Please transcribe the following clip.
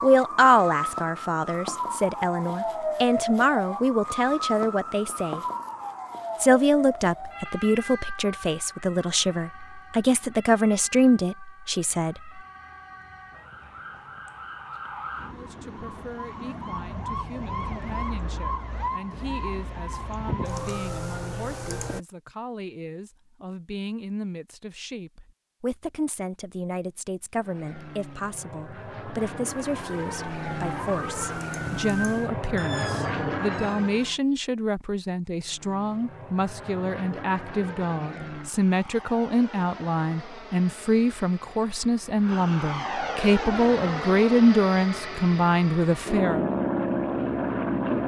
"We'll all ask our fathers," said Eleanor, "and tomorrow we will tell each other what they say." Sylvia looked up at the beautiful pictured face with a little shiver. "I guess that the governess dreamed it," she said. To prefer equine to human companionship, and he is as fond of being among horses as the collie is of being in the midst of sheep. With the consent of the United States government, if possible, but if this was refused, by force. General appearance. The Dalmatian should represent a strong, muscular, and active dog, symmetrical in outline, and free from coarseness and lumber, capable of great endurance combined with a fair